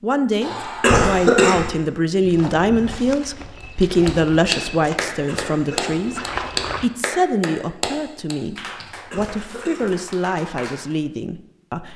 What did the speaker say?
One day, while out in the Brazilian diamond fields, picking the luscious white stones from the trees, it suddenly occurred to me what a frivolous life I was leading,